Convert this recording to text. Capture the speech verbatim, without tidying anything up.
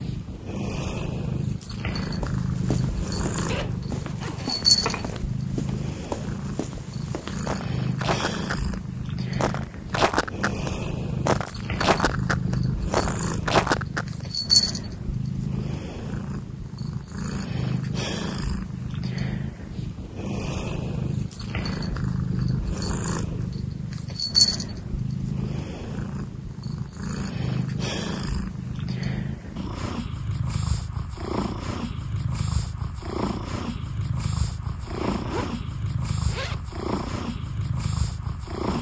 (no speech)